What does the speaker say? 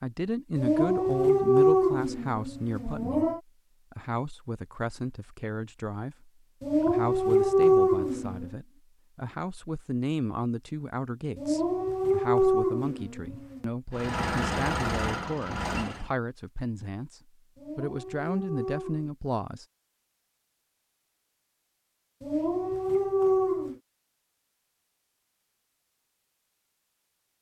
I did it in a good old middle-class house near Putney, a house with a crescent of Carriage Drive, a house with a stable by the side of it, a house with the name on the 2 outer gates, a house with a monkey tree. Played the constabulary chorus in the Pirates of Penzance, but it was drowned in the deafening applause.